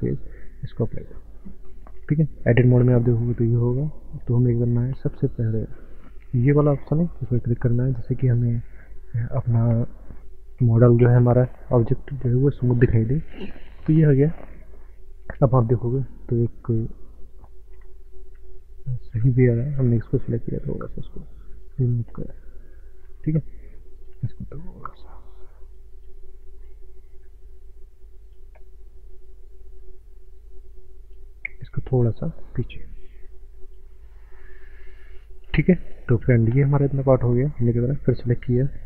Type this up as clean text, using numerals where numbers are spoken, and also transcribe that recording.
इसको अप्लाई करो। ठीक है, एडिट मोड में आप देखोगे तो ये होगा। तो हमें करना है सबसे पहले ये वाला ऑप्शन है, इस पर क्लिक करना है, जैसे कि हमें अपना मॉडल जो है हमारा ऑब्जेक्ट जो है वो स्मूथ दिखाई दे। तो ये हो गया। अब आप देखोगे तो एक सही भी आ रहा है, हमने इसको सिलेक्ट किया थोड़ा सा, इसको रिमूव करा। ठीक है, इसको थोड़ा सा पीछे। ठीक है, तो फ्रेंड ये हमारा इतना पार्ट हो गया। हमने क्या करा, फिर सिलेक्ट किया